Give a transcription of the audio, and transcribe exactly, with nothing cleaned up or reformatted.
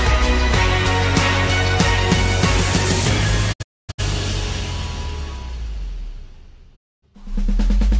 (no speech)